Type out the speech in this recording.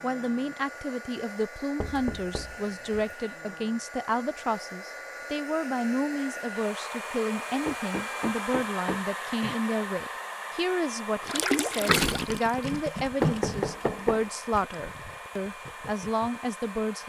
While the main activity of the plume hunters was directed against the albatrosses, they were by no means averse to killing anything in the bird line that came in their way. Here is what he said regarding the evidences of bird slaughter. As long as the birds